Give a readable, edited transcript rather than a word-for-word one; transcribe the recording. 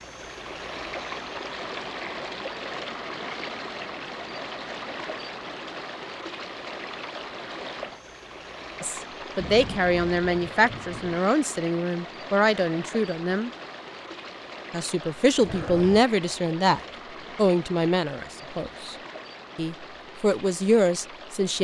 But they carry on their manufactures in their own sitting room, where I don't intrude on them. Us superficial people never discern that, owing to my manner, I suppose. For it was yours, since she